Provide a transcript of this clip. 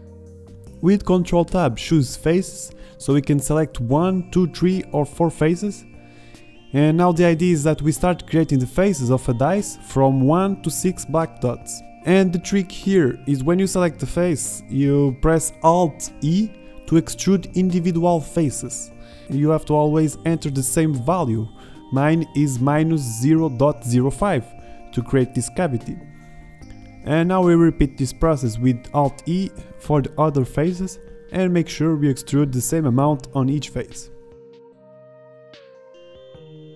With Ctrl Tab, choose faces, so we can select 1, 2, 3 or 4 faces. And now the idea is that we start creating the faces of a dice from 1 to 6 black dots. And the trick here is when you select the face, you press Alt-E to extrude individual faces. You have to always enter the same value. Mine is -0.05 to create this cavity. And now we repeat this process with Alt-E for the other faces and make sure we extrude the same amount on each face.